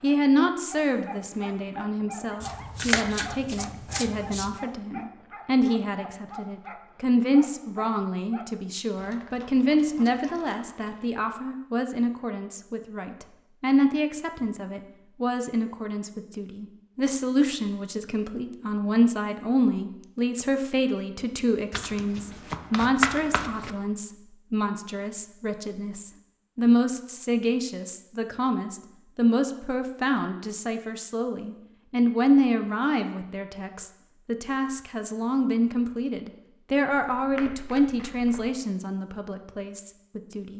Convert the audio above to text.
He had not served this mandate on himself. He had not taken it. It had been offered to him, and he had accepted it. Convinced wrongly, to be sure, but convinced nevertheless that the offer was in accordance with right, and that the acceptance of it was in accordance with duty. This solution, which is complete on one side only, leads her fatally to two extremes: monstrous opulence, monstrous wretchedness. The most sagacious, the calmest, the most profound decipher slowly, and when they arrive with their text, the task has long been completed. There are already 20 translations on the public place with duty.